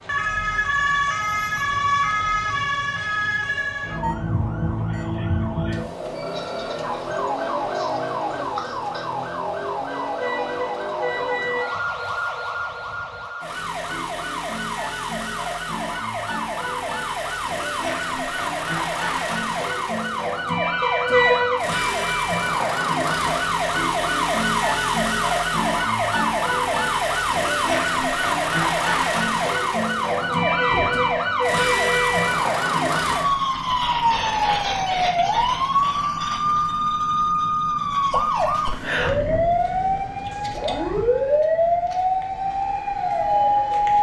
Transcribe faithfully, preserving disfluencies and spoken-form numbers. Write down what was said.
(no speech)